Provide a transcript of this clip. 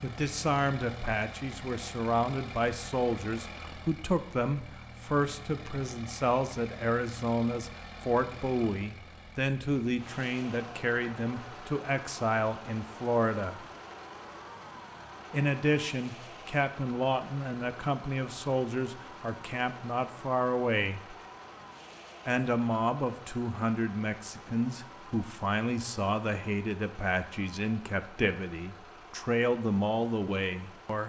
The disarmed Apaches were surrounded by soldiers who took them, first to prison cells at Arizona's Fort Bowie, then to the train that carried them to exile in Florida. In addition, Captain Lawton and a company of soldiers are camped not far away, and a mob of 200 Mexicans who finally saw the hated Apaches in captivity trailed them all the way.